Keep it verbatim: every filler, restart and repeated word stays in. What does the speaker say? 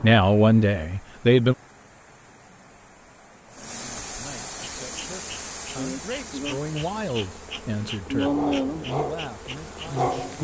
Now one day, they had been... Grapes growing wild, answered Turtle. He laughed.